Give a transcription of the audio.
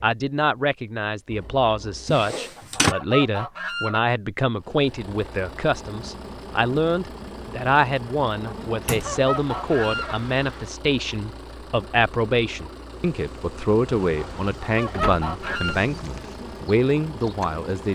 I did not recognize the applause as such, but later, when I had become acquainted with their customs, I learned that I had won what they seldom accord a manifestation of approbation. Trinket would throw it away on a tanked bun embankment, wailing the while as they